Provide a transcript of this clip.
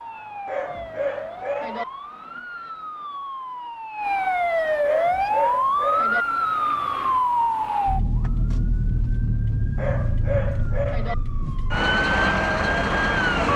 (no speech)